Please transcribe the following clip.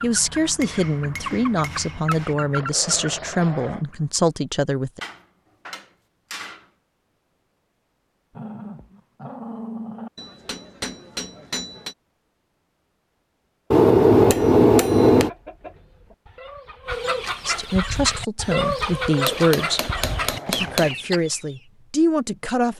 It was scarcely hidden when 3 knocks upon the door made the sisters tremble and consult each other with them. In a trustful tone with these words, she cried furiously, "Do you want to cut off